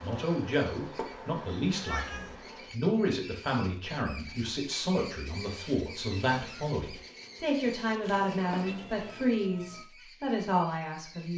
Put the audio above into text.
not old Joe, not the least like him, nor is it the family Charon, who sits solitary on the thwarts of that folly. Take your time about it, madam, but freeze. That is all I ask of you.